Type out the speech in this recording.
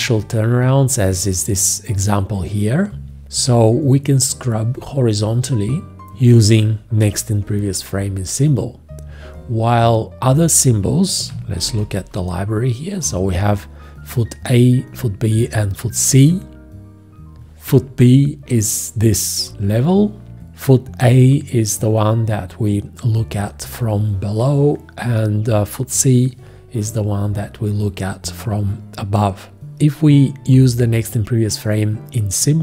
turnarounds, as is this example here. So we can scrub horizontally using next and previous framing symbol. While other symbols, let's look at the library here. So we have foot A, foot B, and foot C. Foot B is this level. Foot A is the one that we look at from below, and foot C is the one that we look at from above. If we use the next and previous frame in symbol,